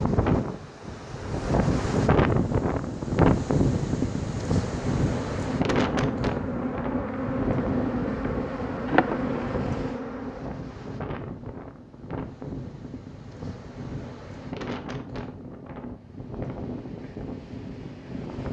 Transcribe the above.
(no speech)